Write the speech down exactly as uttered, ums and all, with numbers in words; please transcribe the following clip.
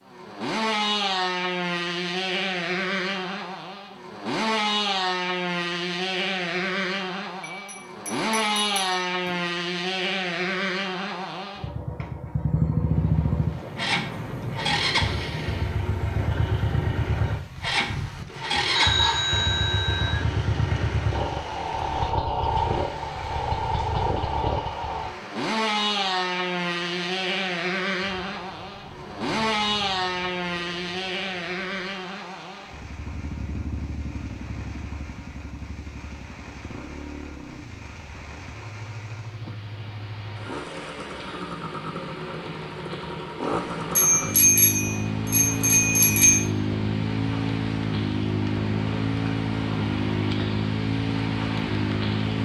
(no speech)